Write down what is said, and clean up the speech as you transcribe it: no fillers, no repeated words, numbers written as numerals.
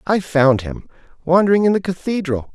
I found him, wandering in the cathedral.